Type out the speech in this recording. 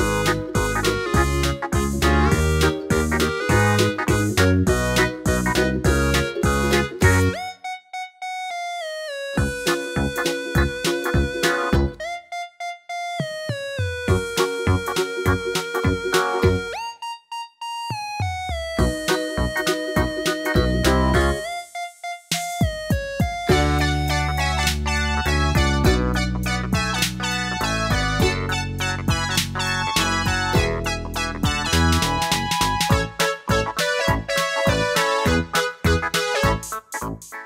(no speech)